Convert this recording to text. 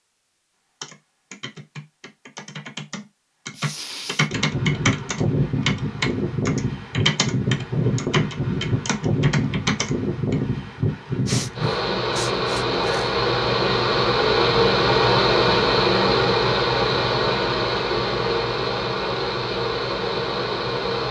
(no speech)